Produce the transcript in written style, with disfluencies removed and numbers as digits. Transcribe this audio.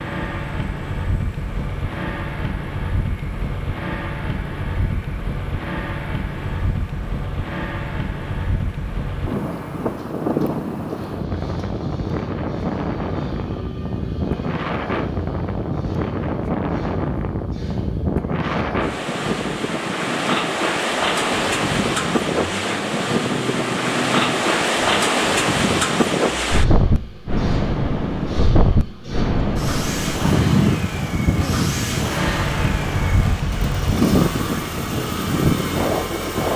(no speech)